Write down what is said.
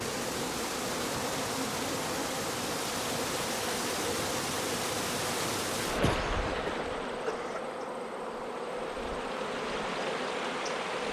(no speech)